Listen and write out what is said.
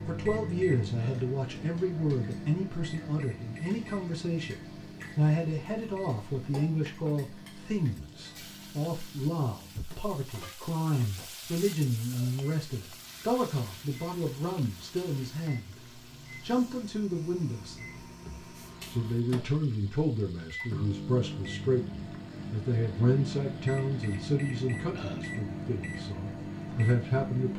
For 12 years, I had to watch every word that any person uttered in any conversation, and I had to head it off what the English call things. Off love, poverty, crime, religion, and the rest of it. Dólokhov, the bottle of rum still in his hand, jumped onto the windowsill. So they returned and told their master, whose breast was straightened, that they had ransacked towns and cities and countries for the things that had happened to